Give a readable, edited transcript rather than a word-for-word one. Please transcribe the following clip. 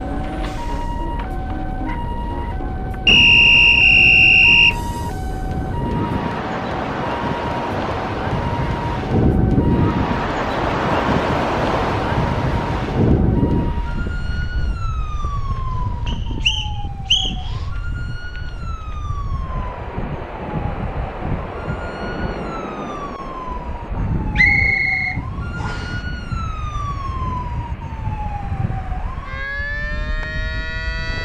(no speech)